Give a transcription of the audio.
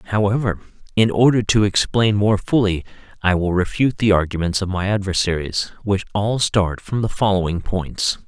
However, in order to explain more fully, I will refute the arguments of my adversaries, which all start from the following points.